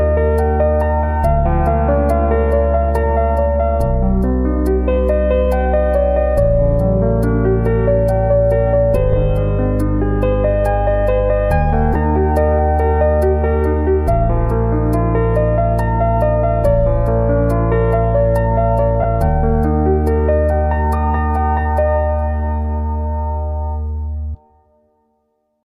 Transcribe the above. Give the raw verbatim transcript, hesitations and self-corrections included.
(no speech)